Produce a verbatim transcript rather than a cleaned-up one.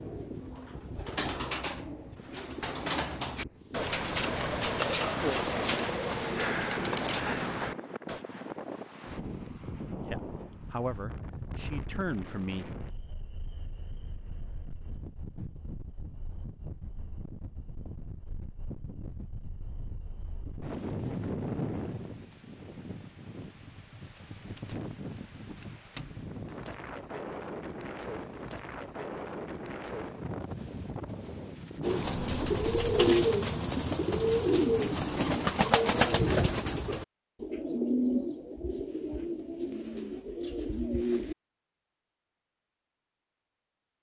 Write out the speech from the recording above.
Yeah. However, she turned from me.